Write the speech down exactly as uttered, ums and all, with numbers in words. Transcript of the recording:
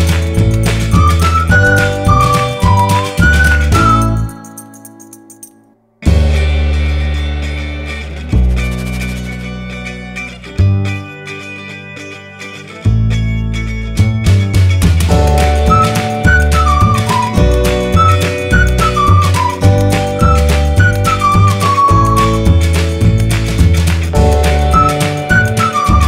(no speech)